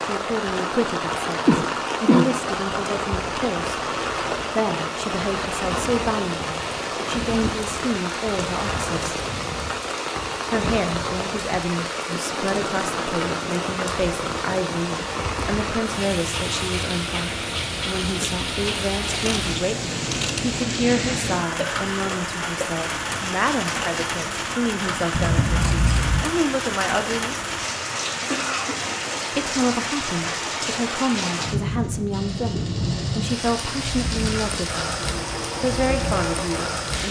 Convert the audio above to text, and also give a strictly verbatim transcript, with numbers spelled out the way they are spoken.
She accordingly quitted that service, and enlisted into a regiment of horse. There she behaved herself so valiantly that she gained the esteem of all her officers. Her hair, black as ebony, was spread across the table, making her face like ivory, and the prince noticed that she was unkempt, and when he softly advanced to embrace her, he could hear her sigh and murmur to herself. "Madam," cried the prince, flinging himself down at her feet, "only look at my ugliness." It however happened that her comrade was a handsome young villain, and she fell passionately in love with him. She was very fond of Rudolph,